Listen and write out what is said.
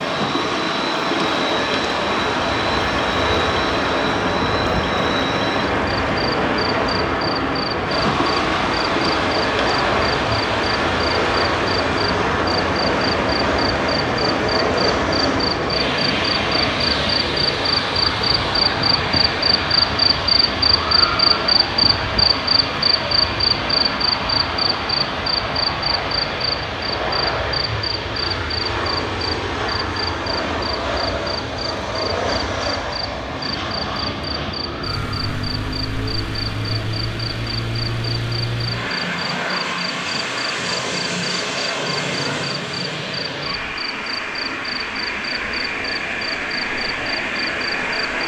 (no speech)